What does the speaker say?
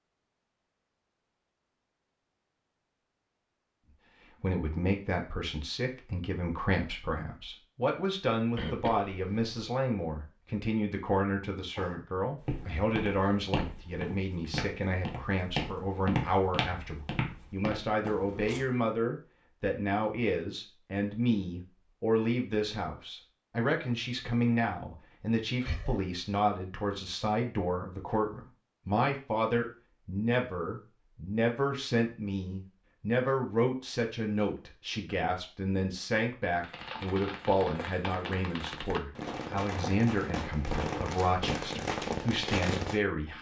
when it would make that person sick and give him cramps, perhaps. "What was done with the body of Mrs. Langmore?" continued the coroner to the servant girl. "I held it at arm's length, yet it made me sick, and I had cramps for over an hour afterward." "You must either obey your mother that now is, and me, or leave this house. I reckon she's coming now," and the chief of police nodded towards the side door of the courtroom. "My father never sent me, never wrote such a note," she gasped, and then sank back and would have fallen had not Raymond supported her. "Alexander & Company, of Rochester, who stand very